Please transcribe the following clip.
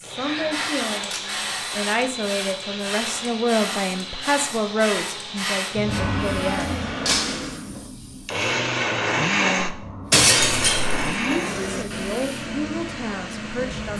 somewhere here and isolated from the rest of the world by impassable roads and gigantic cordillera. These are the old feudal towns perched on